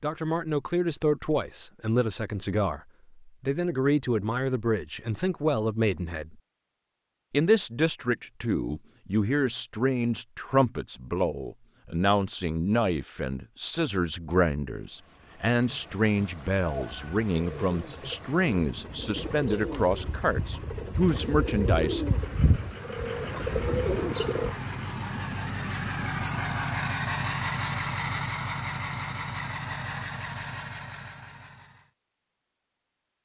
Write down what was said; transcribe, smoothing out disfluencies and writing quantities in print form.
Dr. Martineau cleared his throat twice and lit a second cigar. They then agreed to admire the bridge and think well of Maidenhead. In this district, too, you hear strange trumpets blow, announcing knife and scissors grinders, and strange bells ringing from strings suspended across carts, whose merchandise